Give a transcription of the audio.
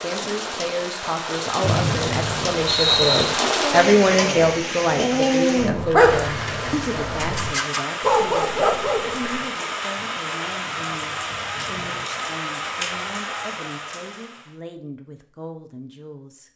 dancers, players, talkers, all utter an exclamation of joy. Everyone inhaled with delight at the greeting of their friend. You did it fast, Elizabeth. Yes, it needed because it reminded me of the Ebony table laden with gold and jewels.